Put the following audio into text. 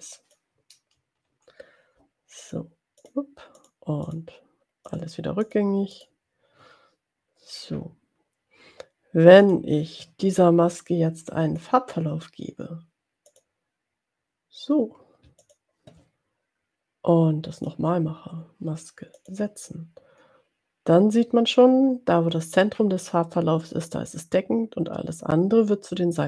So, und alles wieder rückgängig. So. Wenn ich dieser Maske jetzt einen Farbverlauf gebe, so, und das nochmal mache, Maske setzen, dann sieht man schon, da wo das Zentrum des Farbverlaufs ist, da ist es deckend und alles andere wird zu den Seiten